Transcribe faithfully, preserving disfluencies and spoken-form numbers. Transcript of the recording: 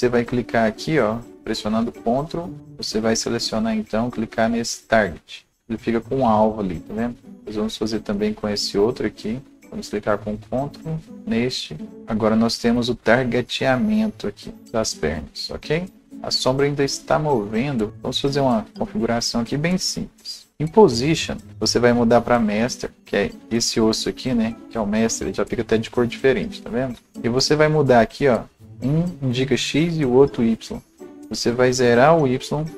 Você vai clicar aqui, ó, pressionando Ctrl, você vai selecionar então, clicar nesse Target. Ele fica com um alvo ali, tá vendo? Nós vamos fazer também com esse outro aqui. Vamos clicar com Ctrl neste. Agora nós temos o targeteamento aqui das pernas, ok? A sombra ainda está movendo. Vamos fazer uma configuração aqui bem simples. Em Position, você vai mudar para Master, que é esse osso aqui, né? Que é o Master, ele já fica até de cor diferente, tá vendo? E você vai mudar aqui, ó. Um indica X e o outro Y. Você vai zerar o Y